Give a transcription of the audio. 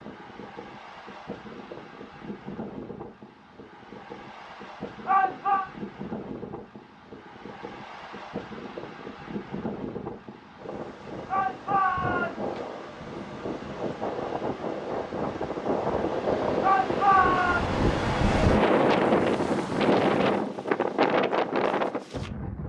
(no speech)